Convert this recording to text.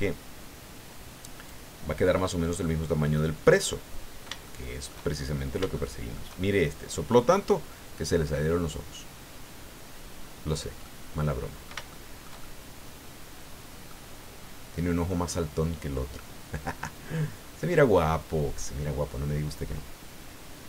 que va a quedar más o menos del mismo tamaño del preso, que es precisamente lo que perseguimos. Mire este, sopló tanto que se le salieron los ojos. Lo sé, mala broma. Tiene un ojo más saltón que el otro. Se mira guapo, no me diga usted que no.